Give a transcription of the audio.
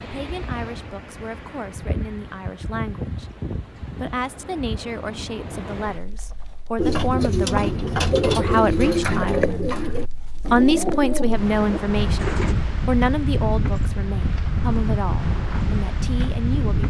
Pagan Irish books were of course written in the Irish language, but as to the nature or shapes of the letters, or the form of the writing, or how it reached Ireland, on these points we have no information, for none of the old books remain, some of it all, and that T and U will be